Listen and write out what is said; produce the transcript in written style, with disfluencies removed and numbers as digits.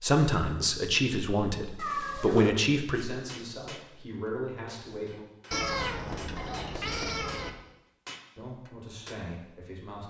Sometimes a chief is wanted, but when a chief presents himself, he rarely has to wait long. Or to stay if his master